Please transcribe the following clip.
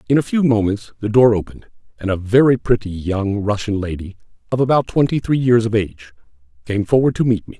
In a few moments the door opened, and a very pretty young Russian lady of about 23 years of age came forward to meet me.